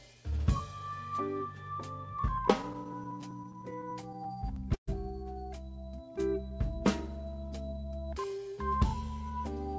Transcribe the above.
(no speech)